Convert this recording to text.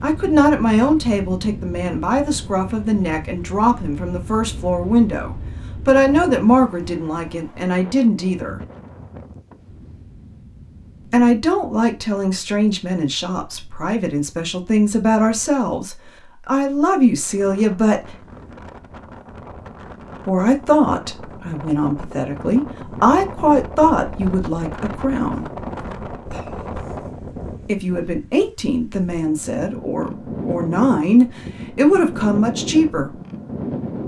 I could not at my own table take the man by the scruff of the neck and drop him from the first-floor window, but I know that Margaret didn't like it, and I didn't either. And I don't like telling strange men in shops private and special things about ourselves. I love you, Celia, but... For I thought, I went on pathetically, I quite thought you would like a crown. If you had been 18, the man said, or 9, it would have come much cheaper.